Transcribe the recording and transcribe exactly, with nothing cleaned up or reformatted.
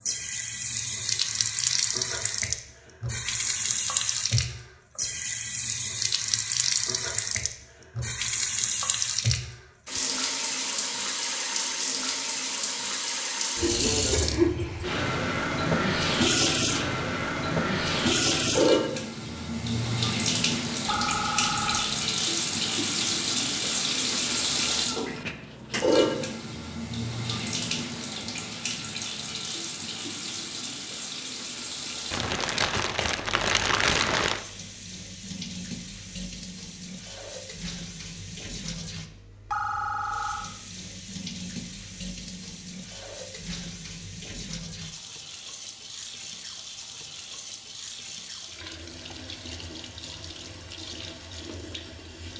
(no speech)